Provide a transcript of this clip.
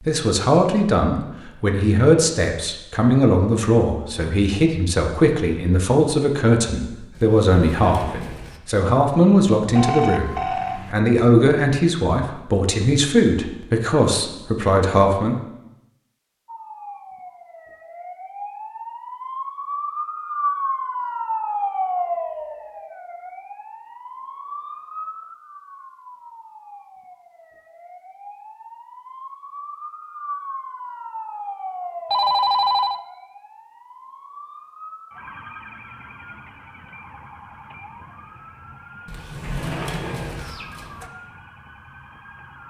This was hardly done when he heard steps coming along the floor, so he hid himself quickly in the folds of a curtain. There was only half of it. So Half Moon was locked into the room, and the ogre and his wife brought him his food. "Because," replied Half Moon,